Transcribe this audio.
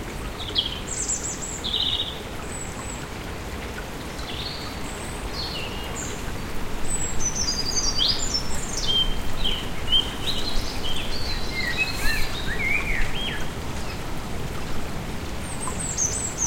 (no speech)